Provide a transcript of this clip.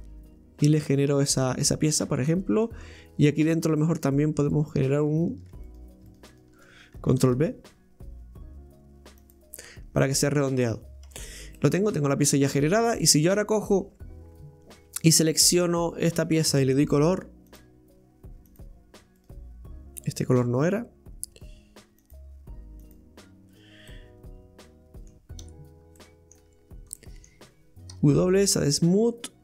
y le genero esa pieza, por ejemplo. Y aquí dentro a lo mejor también podemos generar un control B para que sea redondeado. Lo tengo la pieza ya generada, y si yo ahora cojo y selecciono esta pieza y le doy color, este color no era, W, Smooth,